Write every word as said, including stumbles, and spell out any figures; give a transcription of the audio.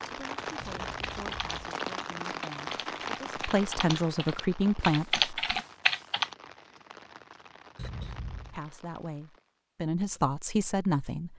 Place tendrils of a creeping plant. Pass that way. Then in his thoughts, he said nothing,